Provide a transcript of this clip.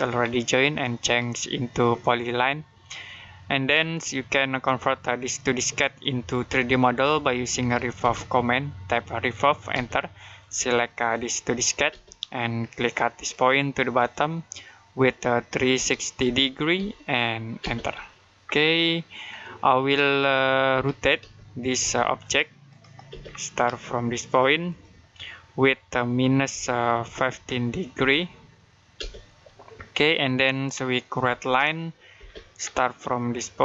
already joined and changed into polyline. And then you can convert this 2D sketch into 3D model by using a revolve command. Type revolve, enter, select this 2D sketch and click at this point to the bottom with a 360 degree and enter. Okay, I will rotate this object, start from this point with a minus 15 degree. Okay, and then so we create line, start from this point.